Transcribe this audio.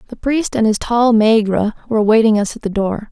The priest and his tall maigre were awaiting us at the door.